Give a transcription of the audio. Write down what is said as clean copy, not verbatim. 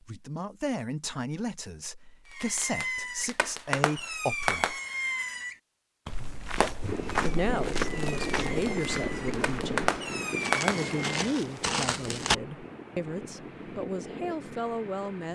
Read the mark there in tiny letters. Cassette 6A Opera. But now you must behave yourself, little Imogen. I will give you traveling kid. Favorites, but was hail fellow well met?